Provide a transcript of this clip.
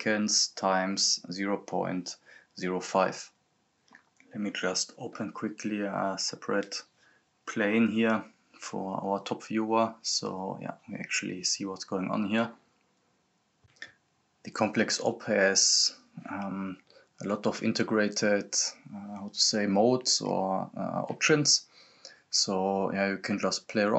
seconds times 0.05. Let me just open quickly a separate plane here for our top viewer, so yeah, we actually see what's going on here. The complex op has a lot of integrated modes or options, so yeah, you can just play around